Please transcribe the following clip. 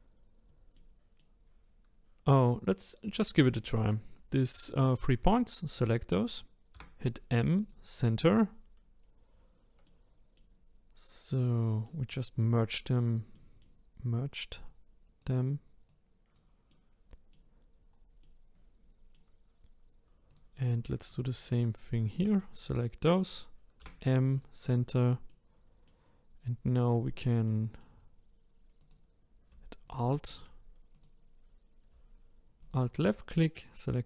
Oh, let's just give it a try. These 3 points, select those, hit M, center. So we just merged them. And let's do the same thing here. Select those, M, center. And now we can hit Alt left click, select